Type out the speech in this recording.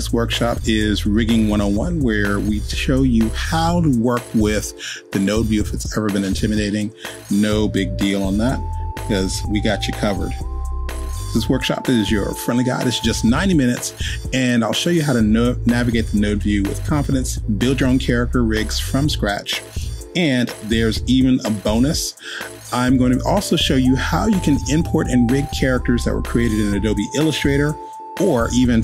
This workshop is Rigging 101, where we show you how to work with the Node view if it's ever been intimidating. No big deal on that, because we got you covered. This workshop is your friendly guide. It's just 90 minutes, and I'll show you how to navigate the Node view with confidence, build your own character rigs from scratch, and there's even a bonus. I'm going to also show you how you can import and rig characters that were created in Adobe Illustrator or even